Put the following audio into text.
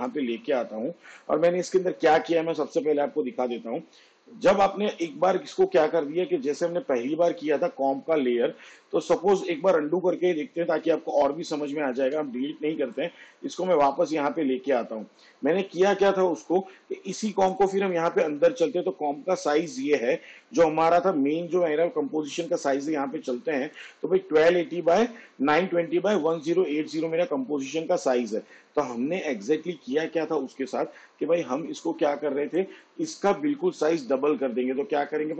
यहाँ पे लेके आता हूँ और मैंने इसके अंदर क्या किया मैं सबसे पहले आपको दिखा देता हूँ। जब आपने एक बार इसको क्या कर दिया कि जैसे हमने पहली बार किया था कॉम्प का लेयर, तो सपोज एक बार अंडू करके देखते हैं ताकि आपको और भी समझ में आ जाएगा। हम डिलीट नहीं करते हैं इसको, मैं वापस यहाँ पे लेके आता हूँ। मैंने किया क्या था उसको कि इसी कॉम्प को फिर हम यहाँ पे अंदर चलते हैं, तो कॉम्प का साइज ये है जो हमारा था मेन, जो मेरा कंपोजिशन का साइज है। यहाँ पे चलते हैं तो भाई 1280 बाय 920 बाय 1080 मेरा कंपोजिशन का साइज है। तो हमने एग्जैक्टली किया क्या था उसके साथ कि भाई हम इसको क्या कर रहे थे, इसका बिल्कुल साइज डबल कर देंगे। तो क्या करेंगे